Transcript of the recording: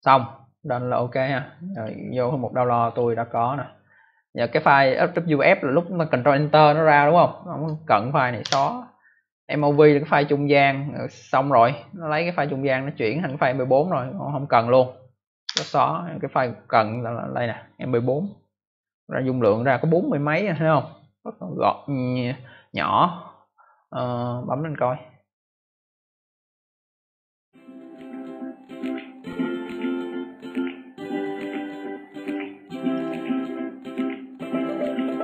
Xong, done là ok ha. Rồi, vô một download tôi đã có nè. Giờ cái file swf là lúc mà Ctrl Enter nó ra đúng không? Không cần file này xóa. MOV là cái file trung gian, xong rồi nó lấy cái file trung gian nó chuyển thành file MP4 rồi, không cần luôn. Nó xóa cái file cần là đây nè, MP4. Ra dung lượng ra có 40 mấy thấy không? Rất gọn nhỏ. Bấm lên coi.